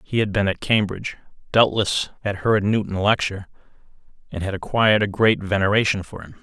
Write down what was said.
He had been at Cambridge, doubtless had heard Newton lecture, and had acquired a great veneration for him.